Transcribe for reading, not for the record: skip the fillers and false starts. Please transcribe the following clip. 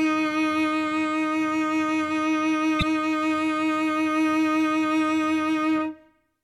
(no speech)